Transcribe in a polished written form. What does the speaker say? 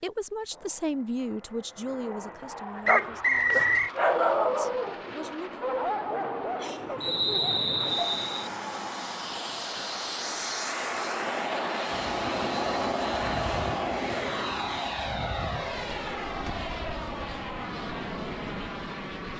It was much the same view to which Julia was accustomed in the uncle's house, and was really